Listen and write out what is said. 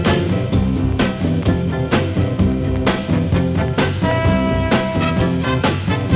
(no speech)